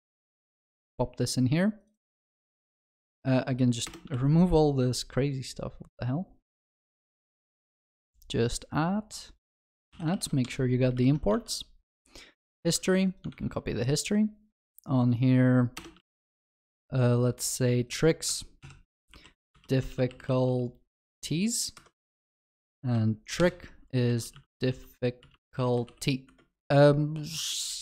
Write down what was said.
Pop this in here. Again, just remove all this crazy stuff. What the hell? Just add, make sure you got the imports. History, we can copy the history. On here, let's say tricks, difficulties, and trick is difficulty.